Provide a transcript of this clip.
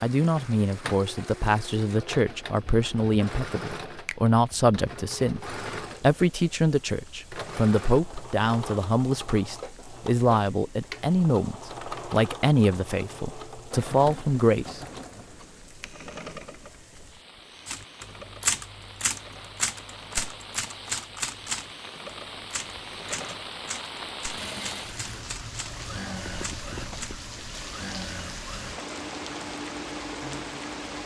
I do not mean, of course, that the pastors of the church are personally impeccable or not subject to sin. Every teacher in the church, from the Pope down to the humblest priest, is liable at any moment, like any of the faithful, to fall from grace.